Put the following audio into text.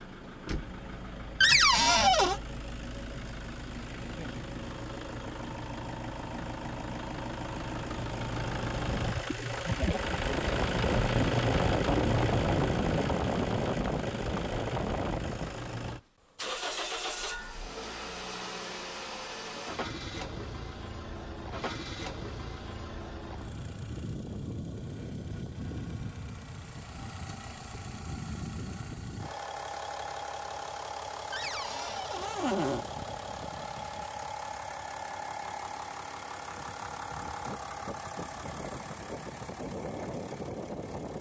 (no speech)